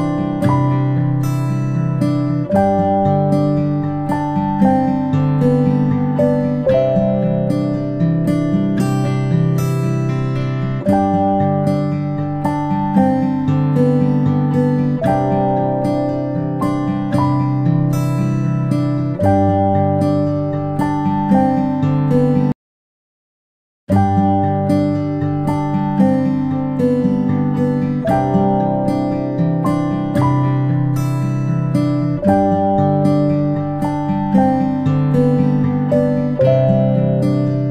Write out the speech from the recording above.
(no speech)